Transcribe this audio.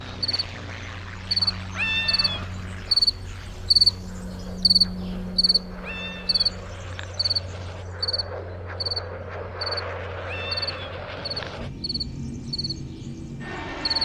(no speech)